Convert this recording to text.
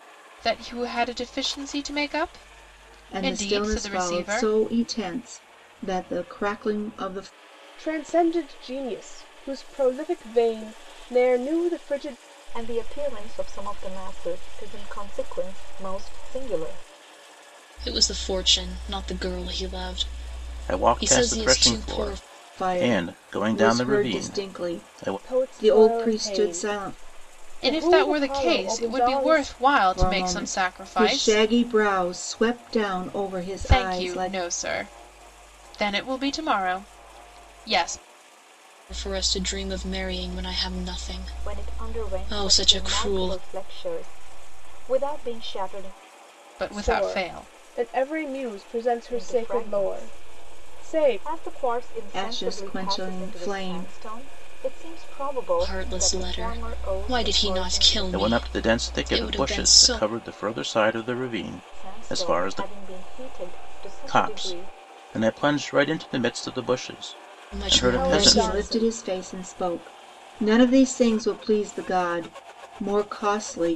That you had a deficiency to make up? And indeed, the stillness followed so intense that the crackling of the transcendent genius, whose prolific vein ne'er knew the frigid, and the appearance of some of the masters is in consequence most singular. It was the fortune, not the girl he loved. I walked past the threshing floor, and, going down the ravine, distinctly. The old priest stood silent. And if that were the case, it would be worthwhile to make some sacrifice. His shaggy brows swept down over his eyes. Thank you, no, sir. Then it will be tomorrow. Yes. For us to dream of marrying when I have nothing. When it underwent such a cruel lectures, without being shattered, but without fail. And every muse presents her sacred lore. Say, as the quartz ashes quenching flame. It seems probable. Heartless letter. Why did he not kill me? I went up to the dense thicket of bushes that covered the further side of the ravine, as far as the copse, and I plunged right into the midst of the bushes. I heard a peasant. He lifted his face and spoke. None of these things will please the god. More costly